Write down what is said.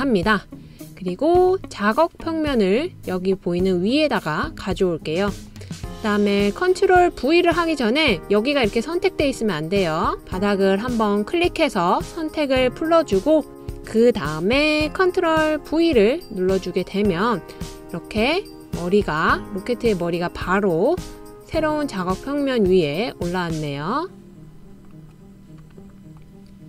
합니다. 그리고 자극 평면을 여기 보이는 위에다가 가져올게요. 그 다음에 컨트롤 V를 하기 전에 여기가 이렇게 선택되어 있으면 안 돼요. 바닥을 한번 클릭해서 선택을 풀어주고 그 다음에 컨트롤 V를 눌러주게 되면 이렇게 로켓의 머리가 바로 새로운 작업 평면 위에 올라왔네요.